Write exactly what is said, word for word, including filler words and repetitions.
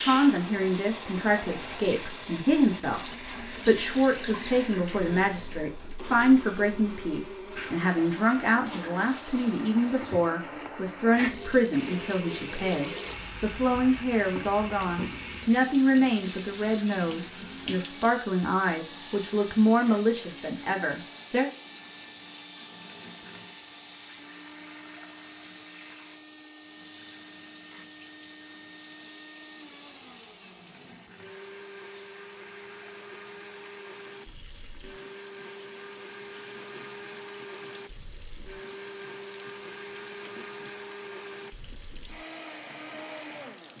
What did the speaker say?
Hans, on hearing this, contrived to escape, and hid himself, but Schwartz was taken before the magistrate, fined for breaking the peace, and having drunk out his last penny the evening before, was thrown into prison until he should pay. The flowing hair was all gone, nothing remained but the red nose, and the sparkling eyes, which looked more malicious than ever. There